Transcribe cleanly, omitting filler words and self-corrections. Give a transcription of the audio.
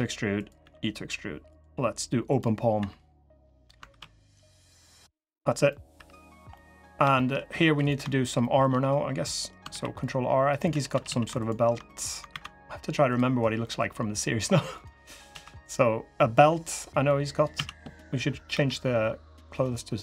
extrude, E to extrude. Let's do open palm. That's it. And here we need to do some armor now, I guess. So Control R. I think he's got some sort of a belt. I have to try to remember what he looks like from the series now. So a belt, I know he's got. We should change the clothes to